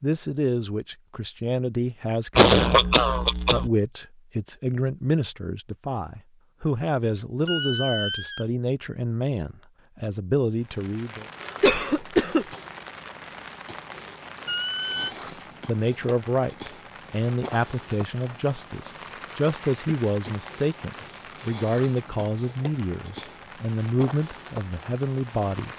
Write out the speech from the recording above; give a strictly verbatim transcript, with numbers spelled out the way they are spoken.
This it is which Christianity has condemned, but which its ignorant ministers defy, who have as little desire to study nature and man as ability to read the, the nature of right and the application of justice, just as he was mistaken regarding the cause of meteors and the movement of the heavenly bodies.